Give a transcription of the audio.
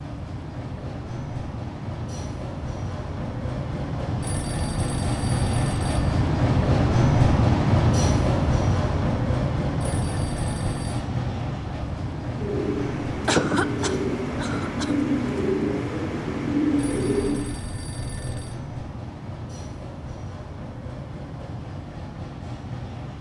(no speech)